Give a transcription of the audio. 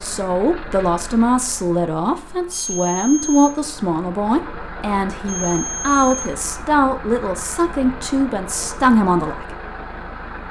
So Belostoma slid off and swam toward the smaller boy, and he ran out his stout little sucking tube and stung him on the leg.